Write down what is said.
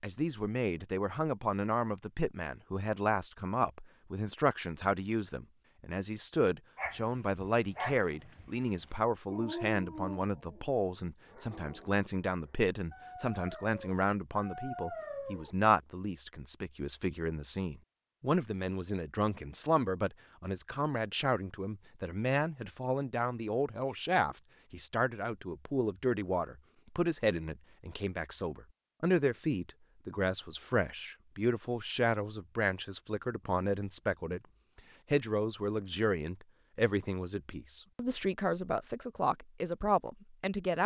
As these were made, they were hung upon an arm of the pitman who had last come up, with instructions how to use them, and as he stood, shown by the light he carried, leaning his powerful loose hand upon one of the poles, and sometimes glancing down the pit, and sometimes glancing around upon the people, he was not the least conspicuous figure in the scene. One of the men was in a drunken slumber, but on his comrade shouting to him that a man had fallen down the old hell shaft, he started out to a pool of dirty water, put his head in it, and came back sober. Under their feet the grass was fresh, beautiful shadows of branches flickered upon it and speckled it, hedgerows were luxuriant, everything was at peace. The streetcars about 6 o'clock is a problem, and to get